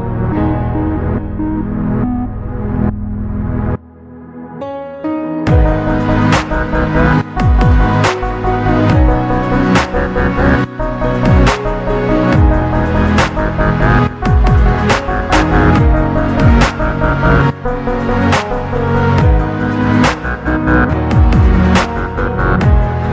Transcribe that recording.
(no speech)